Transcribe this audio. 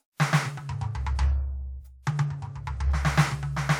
(no speech)